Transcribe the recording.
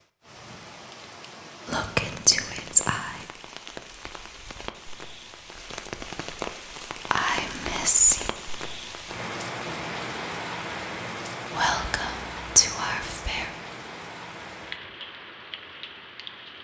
Look into its eye. I miss you. Welcome to our fairy